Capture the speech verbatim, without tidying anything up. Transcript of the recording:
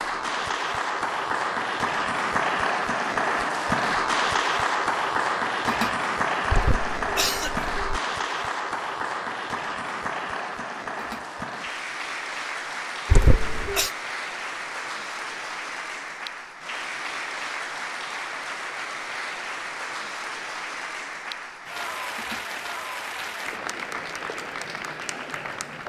(no speech)